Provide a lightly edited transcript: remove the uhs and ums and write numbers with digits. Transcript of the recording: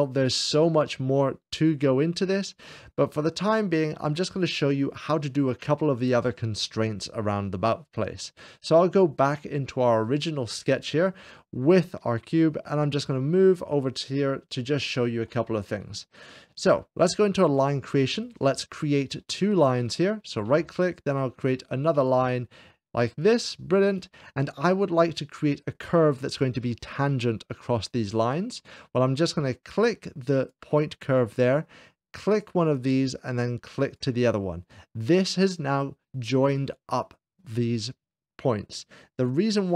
There's so much more to go into this, but for the time being, I'm just going to show you how to do a couple of the other constraints around the about place. So I'll go back into our original sketch here with our cube, and I'm just going to move over to here to just show you a couple of things. So let's go into a line creation. Let's create 2 lines here. So right click, then I'll create another line like this. Brilliant. And I would like to create a curve that's going to be tangent across these lines. Well, I'm just going to click the point curve there, click one of these, and then click to the other one. This has now joined up these points. The reason why